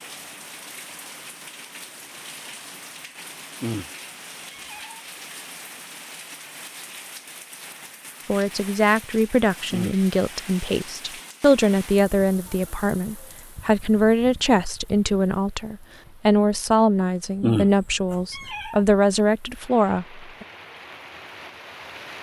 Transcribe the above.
For its exact reproduction in gilt and paste. Children at the other end of the apartment had converted a chest into an altar and were solemnizing the nuptials of the resurrected Flora